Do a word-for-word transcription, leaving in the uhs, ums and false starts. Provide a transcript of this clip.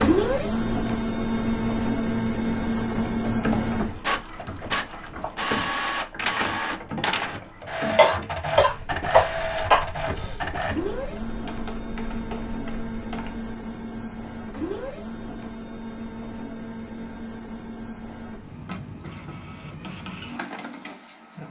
(no speech)